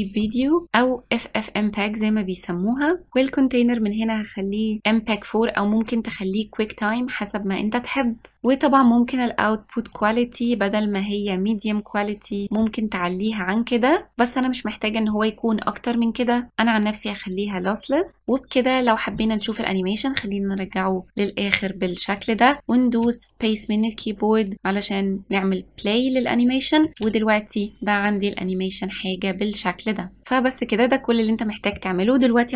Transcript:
فيديو او FFmpeg زي ما بيسموها. والكونتينر من هنا هخليه MPEG 4 او ممكن تخليه كويك تايم حسب ما انت تحب. وطبعا ممكن الاوتبوت كواليتي بدل ما هي ميديوم كواليتي ممكن تعليها عن كده، بس انا مش محتاجه ان هو يكون اكتر من كده. انا عن نفسي هخليها لوسلس. وبكده لو حبينا نشوف الانيميشن خلينا نرجعه للاخر بالشكل ده وندوس سبيس من الكيبورد علشان نعمل بلاي للانيميشن. ودلوقتي بقى عندي الانيميشن حاجه بالشكل ده. فبس كده ده كل اللي انت محتاج تعمله دلوقتي.